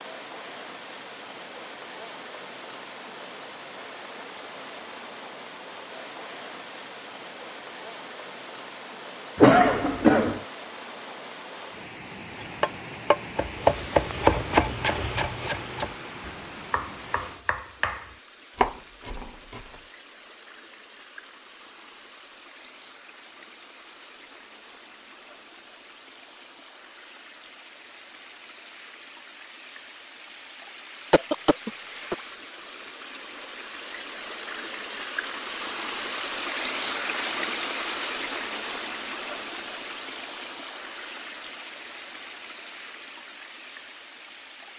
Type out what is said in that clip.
(no speech)